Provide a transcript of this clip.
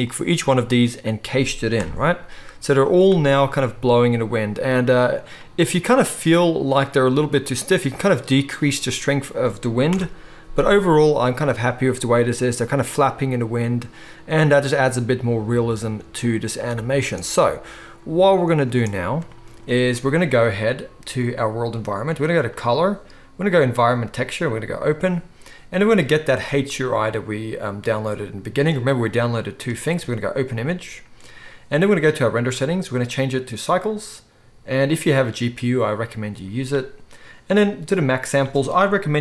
for each one of these and cased it in, right? So they're all now kind of blowing in the wind. And if you kind of feel like they're a little bit too stiff, you can kind of decrease the strength of the wind. But overall, I'm kind of happy with the way this is. They're kind of flapping in the wind, and that just adds a bit more realism to this animation. So what we're gonna do now is we're gonna go ahead to our world environment. We're gonna go to color, we're gonna go environment texture, we're gonna go open, and we're gonna get that HUI that we downloaded in the beginning. Remember, we downloaded 2 things. We're gonna go open image, and then we're gonna go to our render settings. We're gonna change it to cycles, and if you have a GPU, I recommend you use it. And then to the max samples, I recommend